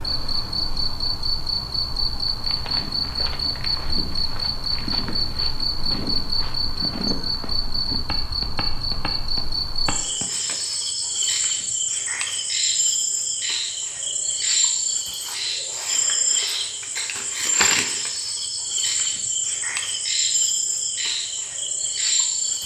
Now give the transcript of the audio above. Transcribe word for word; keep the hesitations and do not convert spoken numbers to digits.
(no speech)